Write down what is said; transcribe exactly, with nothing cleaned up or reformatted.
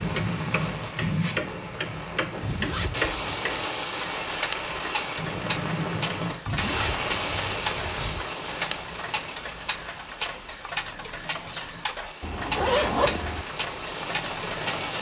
(no speech)